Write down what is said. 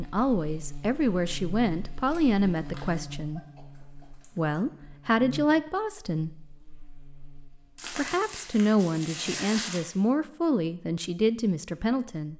Always, everywhere she went, Pollyanna met the question: "Well, how did you like Boston?" Perhaps to no one did she answer this more fully than she did to Mr. Pendleton.